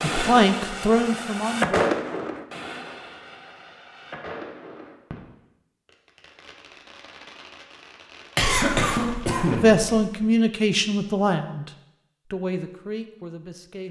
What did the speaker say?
The plank thrown from under. The vessel in communication with the land. Away the creek where the Biscay